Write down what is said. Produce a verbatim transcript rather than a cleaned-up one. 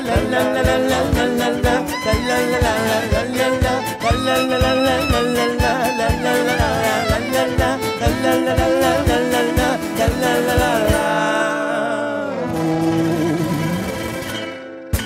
(no speech)